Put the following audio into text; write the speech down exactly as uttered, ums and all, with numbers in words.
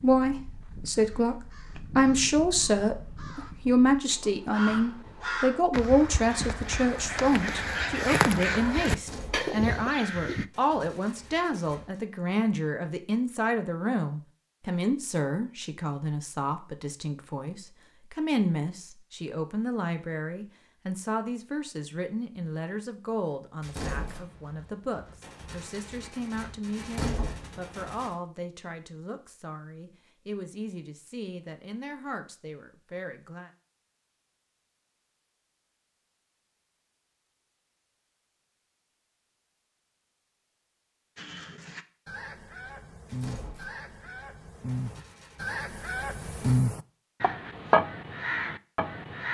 "Why," said Gluck, "I am sure, sir, your majesty, I mean, they got the water out of the church front." She opened it in haste, and her eyes were all at once dazzled at the grandeur of the inside of the room. "Come in, sir," she called in a soft but distinct voice. "Come in, miss." She opened the library and saw these verses written in letters of gold on the back of one of the books. Her sisters came out to meet him, but for all they tried to look sorry, it was easy to see that in their hearts they were very glad.